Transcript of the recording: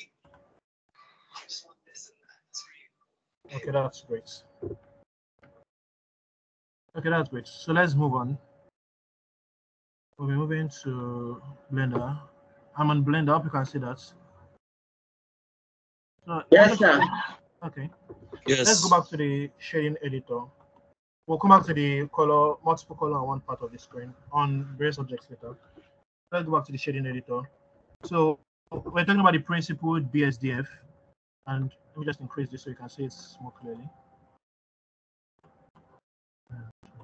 Okay, that's great. Okay, that's great. So let's move on. We'll be moving to Blender. I'm on Blender. I hope you can see that. So, yes, sir. Okay. Yes. Let's go back to the shading editor. We'll come back to the color, multiple color on one part of the screen on various objects later. Let's go back to the shading editor. So we're talking about the principle BSDF, and let me just increase this so you can see it more clearly.